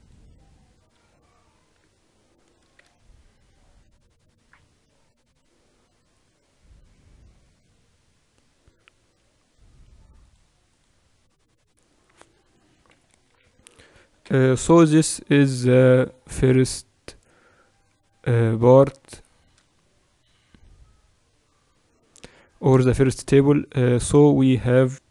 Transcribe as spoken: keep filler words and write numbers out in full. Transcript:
Uh, so this is the first uh, part or the first table. Uh, so we have